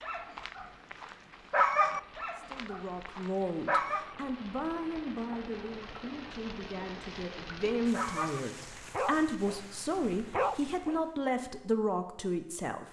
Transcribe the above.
Still the rock rolled, and by the little creature began to get very tired, and was sorry he had not left the rock to itself.